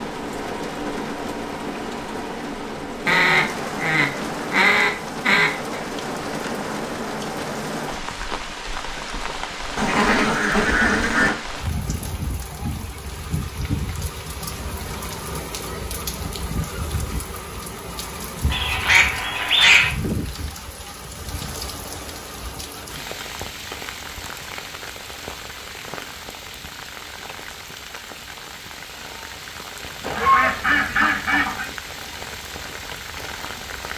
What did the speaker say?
(no speech)